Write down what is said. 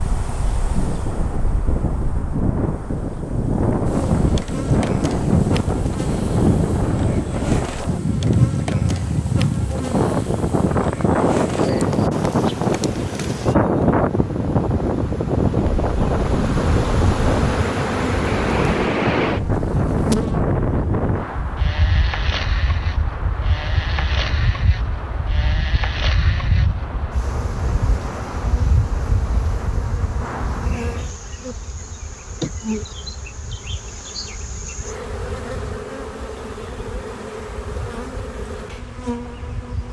(no speech)